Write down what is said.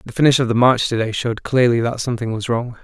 The finish of the march today showed clearly that something was wrong.